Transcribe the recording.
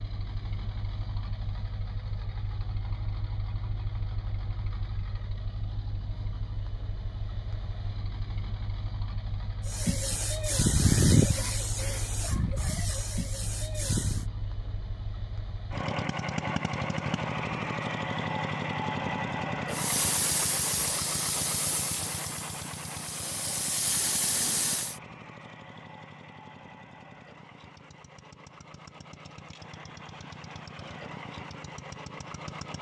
(no speech)